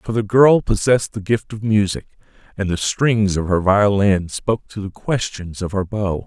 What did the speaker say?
For the girl possessed the gift of music, and the strings of her violin spoke to the questions of her bow.